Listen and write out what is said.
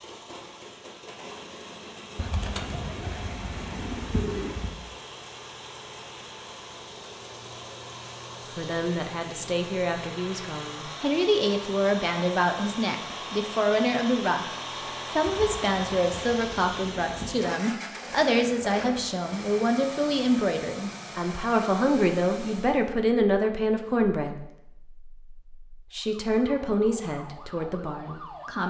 For them that had to stay here after he was gone. Henry VIII wore a band about his neck, the forerunner of the ruff. Some of his bands were of silver cloth with ruffs to them. Others, as I have shown, were wonderfully embroidered. I'm powerful hungry, though. You'd better put in another pan of cornbread. She turned her pony's head toward the barn.